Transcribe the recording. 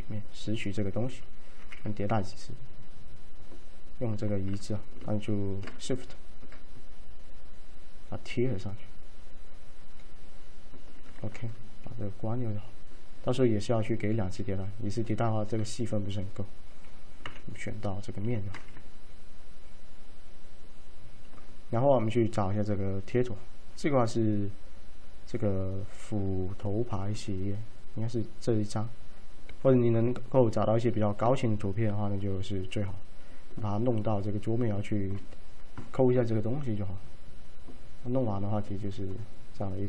拾取这个东西，叠大几次，用这个移植，按住 Shift， 把贴合上去。OK， 把这个关掉就好。到时候也是要去给2次迭代，一次迭代的话，这个细分不是很够。我们选到这个面就好。然后我们去找一下这个贴图，这个话是这个斧头牌系列，应该是这一张。或者你能够找到一些比较高清的图片的话，那就是最好。把它弄到这个桌面，要去抠一下这个东西就好。弄完的话，其实就是这样的一个。